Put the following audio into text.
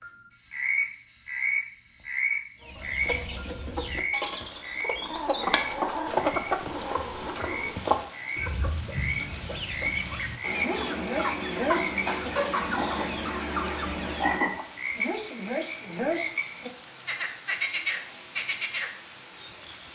Rush.